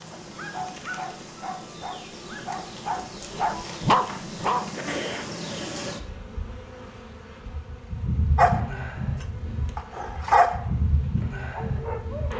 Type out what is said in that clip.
(no speech)